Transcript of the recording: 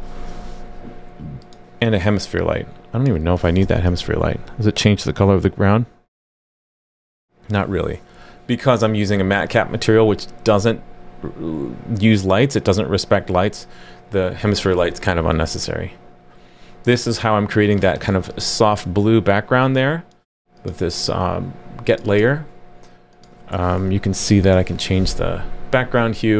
And a hemisphere light. I don't even know if I need that hemisphere light. Does it change the color of the ground? Not really. Because I'm using a matte cap material which doesn't use lights, it doesn't respect lights, the hemisphere light's kind of unnecessary. This is how I'm creating that kind of soft blue background there with this get layer. You can see that I can change the background hue.